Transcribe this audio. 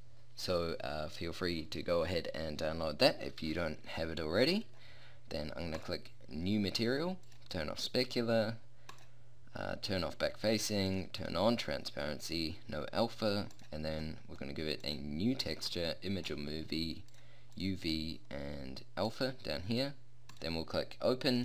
So feel free to go ahead and download that if you don't have it already. Then I'm going to click New Material, turn off Specular, turn off Backfacing, turn on Transparency, no Alpha, and then we're going to give it a new texture, Image or Movie, UV and Alpha down here. Then we'll click Open.